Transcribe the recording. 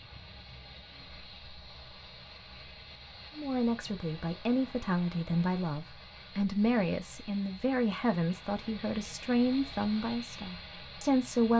More inexorably by any fatality than by love, and Marius in the very heavens thought he heard a strain sung by a star. Stands so well